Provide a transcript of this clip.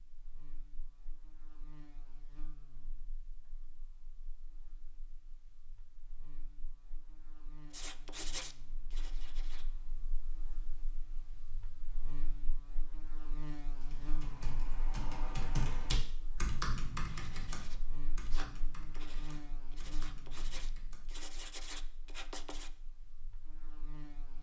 (no speech)